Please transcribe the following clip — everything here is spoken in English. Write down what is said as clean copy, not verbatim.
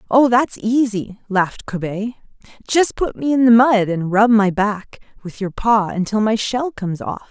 "Oh, that's easy," laughed Kobe. "Just put me in the mud and rub my back with your paw until my shell comes off."